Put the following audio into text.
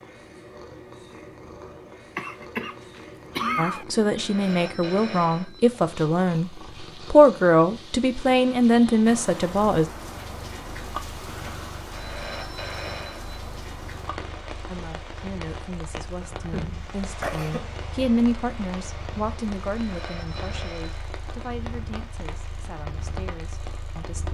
so that she may make her will wrong, if left alone. Poor girl, to be playing and then to miss such a ball as a note from Mrs. Weston. Instantly, he had many partners, walked in the garden with him impartially, divided her dances, sat on the stairs,